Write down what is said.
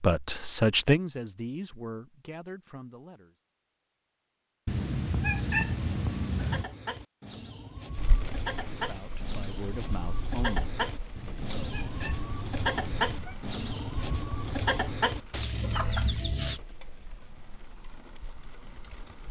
But such things as these were gathered from the letters. By word of mouth only.